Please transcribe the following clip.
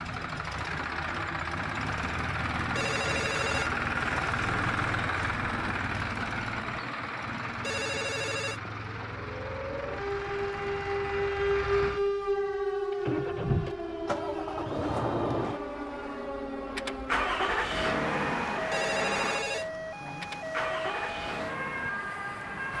(no speech)